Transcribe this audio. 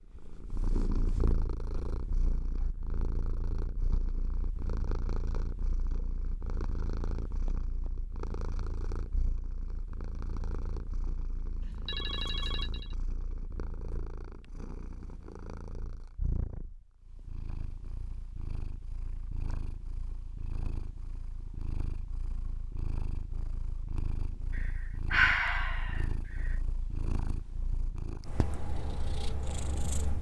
(no speech)